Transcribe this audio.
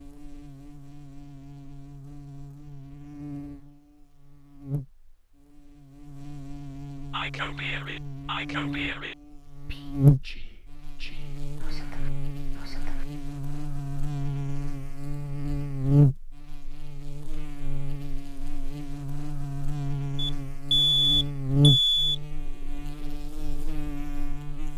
I can hear it. I can hear it. PG.